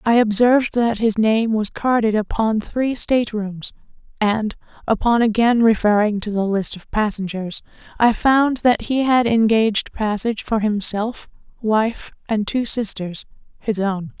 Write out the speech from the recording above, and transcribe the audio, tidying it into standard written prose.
I observed that his name was carded upon 3 staterooms, and, upon again referring to the list of passengers, I found that he had engaged passage for himself, wife, and 2 sisters, his own.